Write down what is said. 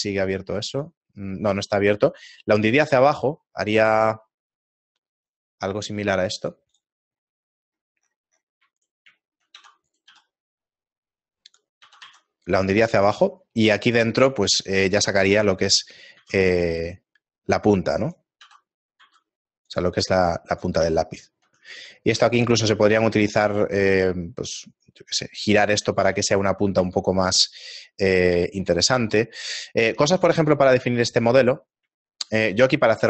sigue abierto eso. No está abierto. La hundiría hacia abajo, haría algo similar a esto. La hundiría hacia abajo y aquí dentro pues ya sacaría lo que es la punta, ¿no? O sea, lo que es la punta del lápiz. Y esto aquí incluso se podrían utilizar, pues, yo qué sé, girar esto para que sea una punta un poco más interesante. Cosas, por ejemplo, para definir este modelo. Yo aquí para hacer